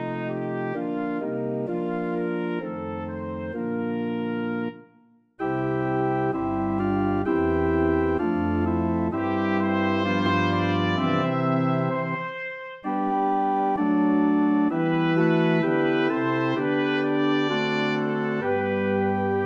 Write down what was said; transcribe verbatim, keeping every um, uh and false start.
(no speech)